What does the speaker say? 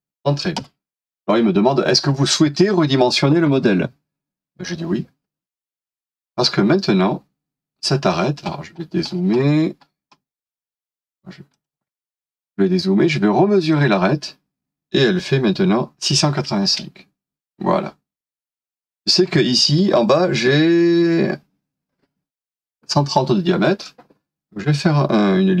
Entrée. Alors il me demande, est-ce que vous souhaitez redimensionner le modèle? Je dis oui. Parce que maintenant, cette arête, alors je vais dézoomer. Je vais dézoomer, je vais remesurer l'arête. Et elle fait maintenant 685. Voilà. Je sais que ici, en bas, j'ai 130 de diamètre. Je vais faire une